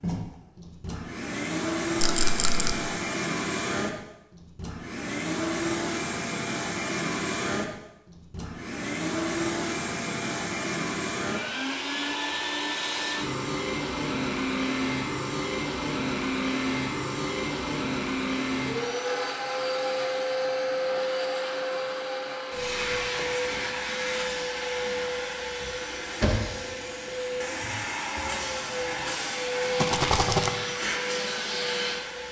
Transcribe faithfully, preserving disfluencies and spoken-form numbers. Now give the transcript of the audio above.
(no speech)